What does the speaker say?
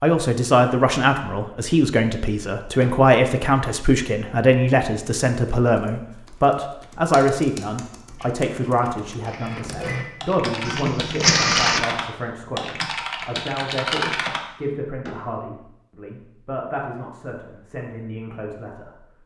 I also desired the Russian admiral, as he was going to Pisa, to inquire if the Countess Pushkin had any letters to send to Palermo, but, as I received none, I take for granted she had none to send. Godley was one of the ships sent back after the French squadron. I shall, therefore, give the Prince a Harley, but that is not certain. Send in the enclosed letter.